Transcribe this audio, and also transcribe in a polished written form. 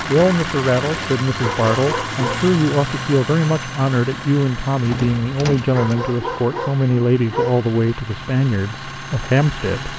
Well, Mr. Rattle, said Mrs. Bartle, I'm sure you ought to feel very much honored at you and Tommy being the only gentlemen to escort so many ladies all the way to the Spaniards of Hampstead.